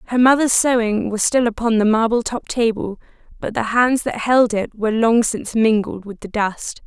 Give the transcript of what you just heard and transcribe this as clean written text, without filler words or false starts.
Her mother's sewing was still upon the marble-top table, but the hands that held it were long since mingled with the dust.